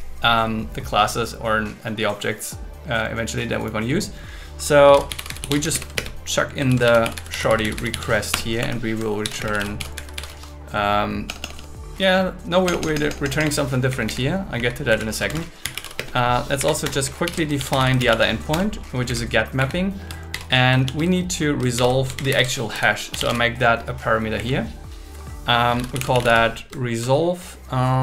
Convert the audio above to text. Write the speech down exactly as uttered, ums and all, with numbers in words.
um, the classes or and the objects uh, eventually that we're going to use. So we just chuck in the shorty request here, and we will return. Um, yeah, no, we're, we're returning something different here. I'll get to that in a second. Uh, let's also just quickly define the other endpoint, which is a get mapping, and we need to resolve the actual hash. So I make that a parameter here. Um, we call that resolve. Um,